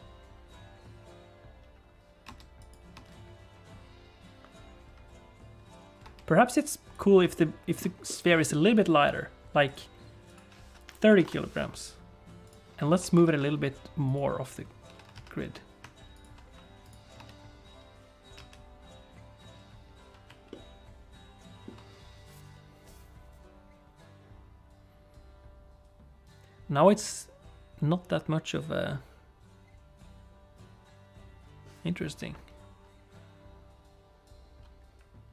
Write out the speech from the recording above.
Perhaps it's cool if the sphere is a little bit lighter, like 30 kilograms. And let's move it a little bit more off the grid. Now it's not that much of a... Interesting.